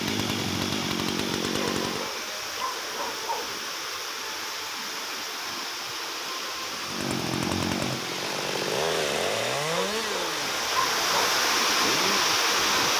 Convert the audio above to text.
(no speech)